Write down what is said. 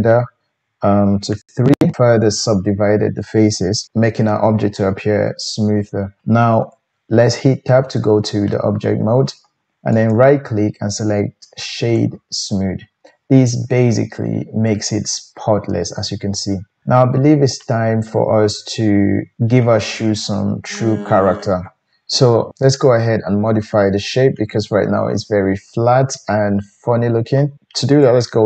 to 3, further subdivided the faces, making our object to appear smoother. Now let's hit tab to go to the object mode and then right click and select shade smooth. This basically makes it spotless, as you can see. Now I believe it's time for us to give our shoe some true character. So let's go ahead and modify the shape because right now it's very flat and funny looking. To do that, let's go